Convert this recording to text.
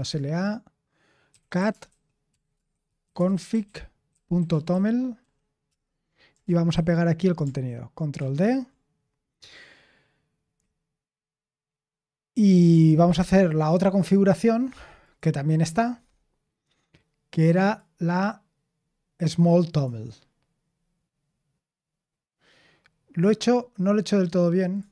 SLA cat config.toml y vamos a pegar aquí el contenido. Control D. Y vamos a hacer la otra configuración que también está, que era la small toml. No lo he hecho del todo bien